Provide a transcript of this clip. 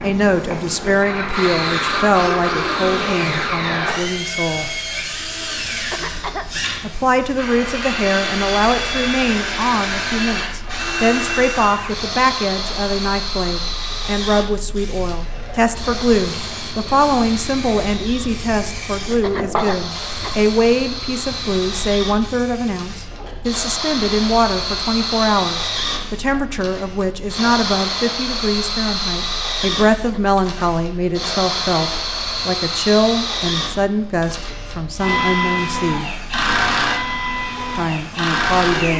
a note of despairing appeal which fell like a cold hand on one's living soul. Apply to the roots of the hair and allow it to remain on a few minutes. Then scrape off with the back edge of a knife blade and rub with sweet oil. Test for glue. The following simple and easy test for glue is good. A weighed piece of glue, say 1/3 of an ounce, is suspended in water for 24 hours, the temperature of which is not above 50 degrees Fahrenheit. A breath of melancholy made itself felt, like a chill and sudden gust from some unknown sea. Time on a cloudy day.